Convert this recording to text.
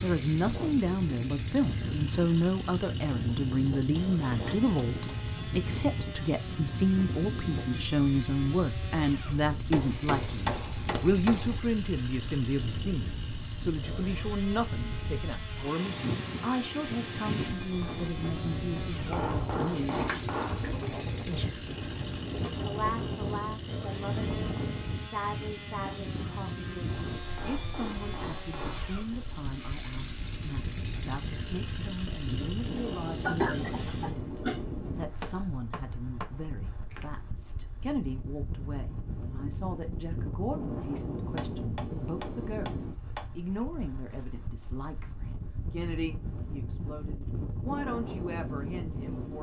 There is nothing down there but film, and so no other errand to bring the leading man to the vault except to get some scene or pieces showing his own work, and that isn't likely. Will you superintend the assembly of the scenes, so that you can be sure nothing is taken out or omitted? I should have come to you instead of making beauty suspicious this time. Alas, alas, the mother sadly calls me. If someone acted between the time I asked Natalie about the snake stone and the moment we arrived in the place, that someone had to move very fast. Kennedy walked away, and I saw that Jack Gordon hastened to question both the girls, ignoring their evident dislike for him. Kennedy, he exploded, why don't you apprehend him before